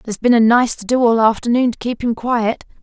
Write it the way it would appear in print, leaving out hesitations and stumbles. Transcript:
There's been a nice to-do all afternoon to keep him quiet.